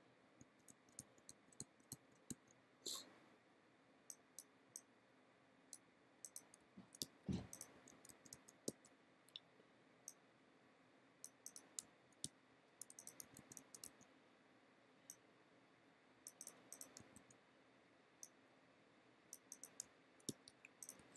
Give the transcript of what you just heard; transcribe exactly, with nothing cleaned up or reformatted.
(no speech)